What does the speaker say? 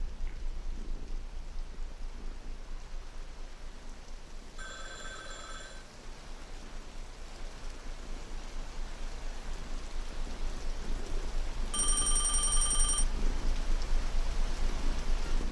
(no speech)